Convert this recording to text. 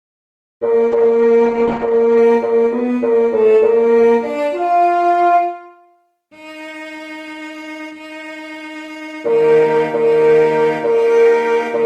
(no speech)